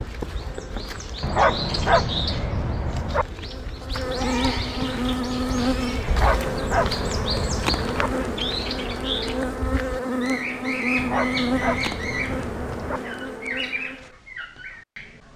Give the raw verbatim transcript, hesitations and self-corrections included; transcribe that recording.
(no speech)